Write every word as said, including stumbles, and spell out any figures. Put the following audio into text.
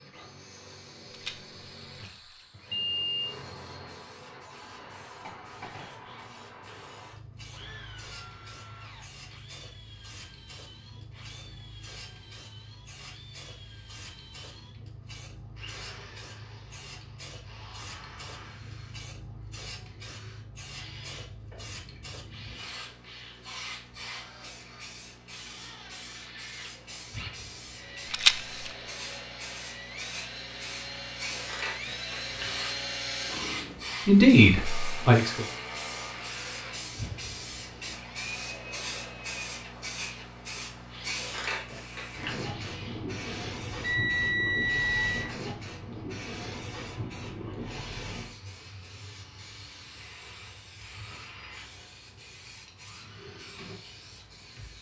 Indeed, I exclaimed.